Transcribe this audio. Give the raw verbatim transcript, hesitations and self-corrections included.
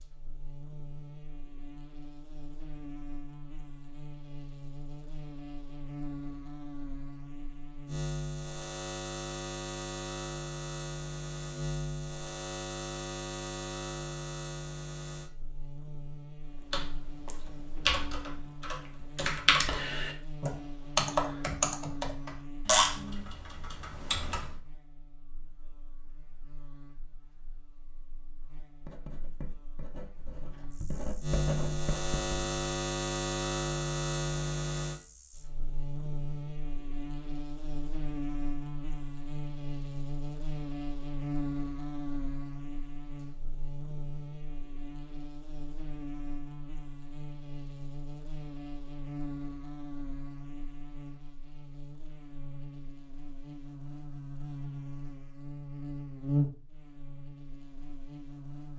(no speech)